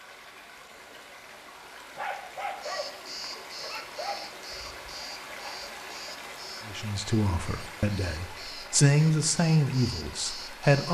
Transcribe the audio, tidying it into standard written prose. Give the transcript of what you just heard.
To offer that day, seeing the same evils had